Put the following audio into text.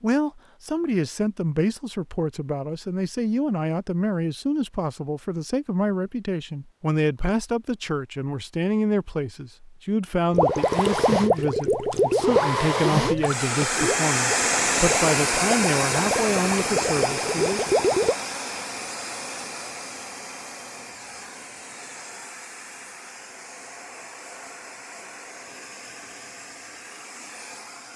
Well, somebody has sent them baseless reports about us, and they say you and I ought to marry as soon as possible for the sake of my reputation." When they had passed up the church and were standing in their places, Jude found that the antecedent visit had certainly taken off the edge of this performance. But by the time they were halfway on with the service,